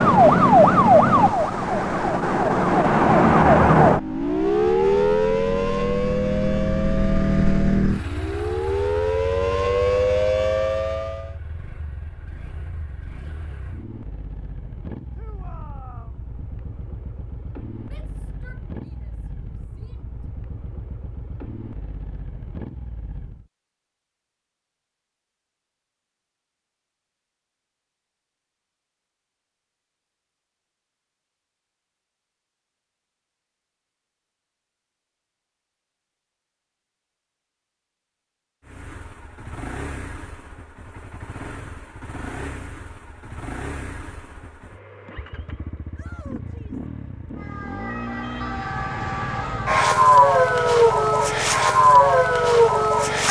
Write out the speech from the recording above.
(no speech)